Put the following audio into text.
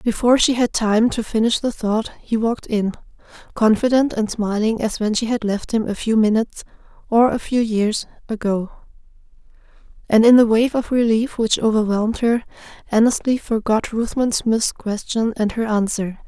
Before she had time to finish the thought, he walked in, confident and smiling as when she had left him a few minutes or a few years ago. And in the wave of relief which overwhelmed her, Annesley forgot Ruthven Smith's question and her answer.